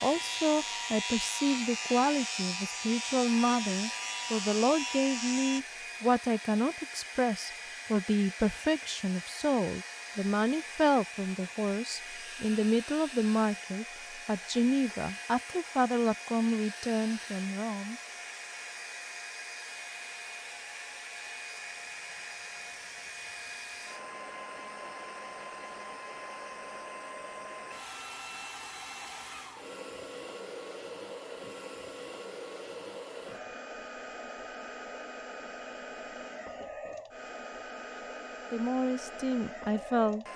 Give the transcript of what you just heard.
Also, I perceive the quality of a spiritual mother, for the Lord gave me what I cannot express for the perfection of soul. The money fell from the horse in the middle of the market at Geneva. After Father Lacombe returned from Rome, the more esteem I felt